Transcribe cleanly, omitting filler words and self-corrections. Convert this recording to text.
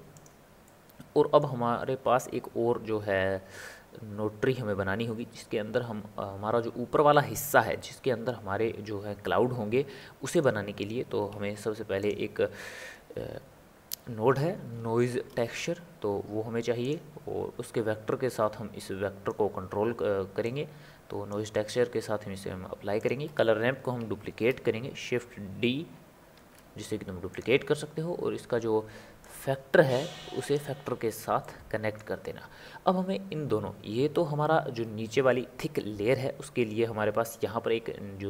और अब हमारे पास एक और जो है नोटरी हमें बनानी होगी, जिसके अंदर हम हमारा जो ऊपर वाला हिस्सा है, जिसके अंदर हमारे जो है क्लाउड होंगे, उसे बनाने के लिए तो हमें सबसे पहले एक नोड है नॉइज़ टेक्सचर, तो वो हमें चाहिए और उसके वेक्टर के साथ हम इस वेक्टर को कंट्रोल करेंगे। तो नॉइज़ टेक्सचर के साथ हम इसे अप्लाई करेंगे। कलर रैंप को हम डुप्लिकेट करेंगे, शिफ्ट D, जिससे कि तुम डुप्लिकेट कर सकते हो, और इसका जो फैक्टर है उसे फैक्टर के साथ कनेक्ट कर देना। अब हमें इन दोनों, ये तो हमारा जो नीचे वाली थिक लेयर है उसके लिए हमारे पास यहाँ पर एक जो